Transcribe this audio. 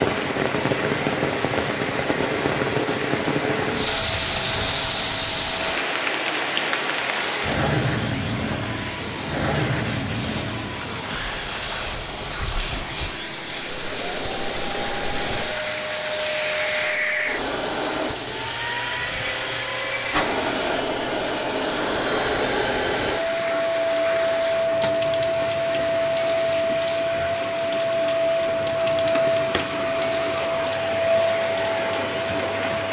(no speech)